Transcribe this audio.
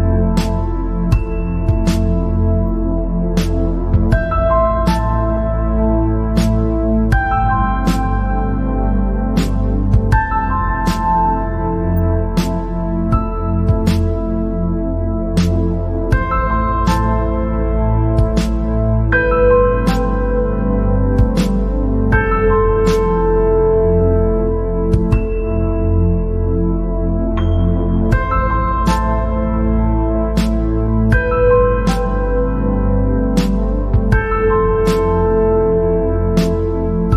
(no speech)